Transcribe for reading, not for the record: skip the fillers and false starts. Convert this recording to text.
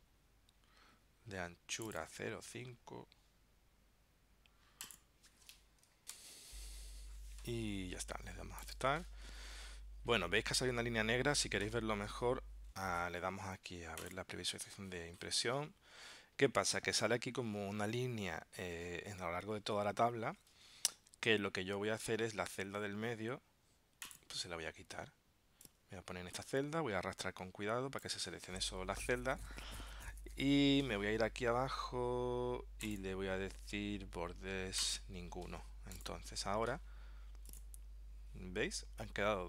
de anchura 0,5 y ya está, le damos a aceptar. Bueno, veis que ha salido una línea negra. Si queréis verlo mejor, le damos aquí a ver la previsualización de impresión. ¿Qué pasa? Que sale aquí como una línea a lo largo de toda la tabla, que lo que yo voy a hacer es la celda del medio, pues se la voy a quitar. Voy a poner en esta celda, voy a arrastrar con cuidado para que se seleccione solo la celda y me voy a ir aquí abajo y le voy a decir bordes ninguno. Entonces ahora, ¿veis? Han quedado